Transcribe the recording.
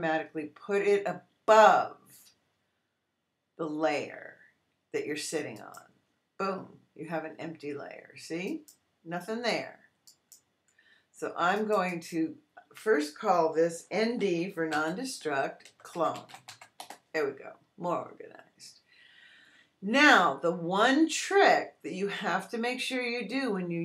automatically put it above the layer that you're sitting on. Boom, you have an empty layer. See? Nothing there. So I'm going to first call this ND for non-destruct, clone. There we go, more organized. Now, the one trick that you have to make sure you do when you